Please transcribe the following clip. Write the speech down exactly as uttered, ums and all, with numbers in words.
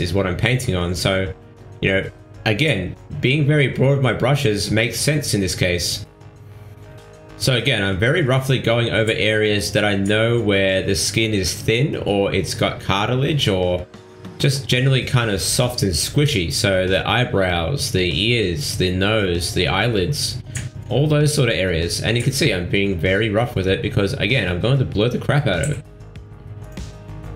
is what I'm painting on. So, you know, again, being very broad with my brushes makes sense in this case. So again, I'm very roughly going over areas that I know where the skin is thin or it's got cartilage or just generally kind of soft and squishy. So the eyebrows, the ears, the nose, the eyelids, all those sort of areas. And you can see I'm being very rough with it because, again, I'm going to blur the crap out of it.